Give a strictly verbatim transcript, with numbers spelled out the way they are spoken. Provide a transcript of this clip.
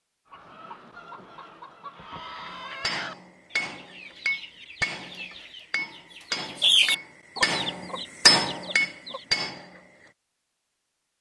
(no speech)